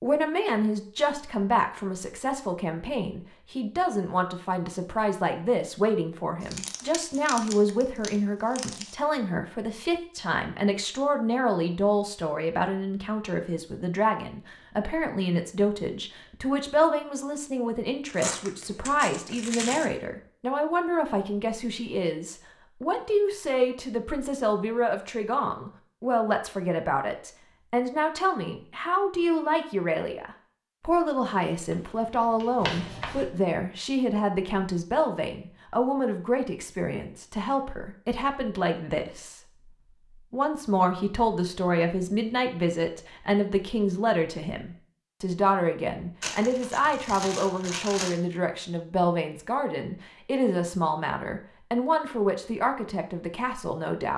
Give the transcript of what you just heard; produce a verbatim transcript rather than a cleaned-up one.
When a man has just come back from a successful campaign, he doesn't want to find a surprise like this waiting for him. Just now he was with her in her garden, telling her for the fifth time an extraordinarily dull story about an encounter of his with the dragon, apparently in its dotage, to which Belvane was listening with an interest which surprised even the narrator. Now I wonder if I can guess who she is. What do you say to the Princess Elvira of Tregong? Well, let's forget about it. And now tell me, how do you like Euralia? Poor little Hyacinth, left all alone. But there, she had had the Countess Belvane, a woman of great experience, to help her. It happened like this. Once more he told the story of his midnight visit and of the king's letter to him. His daughter again, and if his eye travelled over her shoulder in the direction of Belvane's garden, it is a small matter, and one for which the architect of the castle, no doubt,